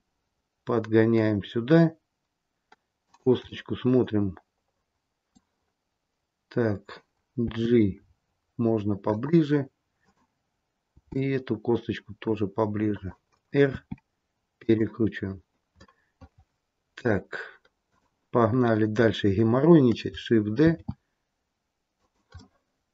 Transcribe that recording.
Подгоняем сюда. Косточку смотрим. Так, G можно поближе. И эту косточку тоже поближе. R перекручиваем. Так, погнали дальше геморройничать. Shift-D.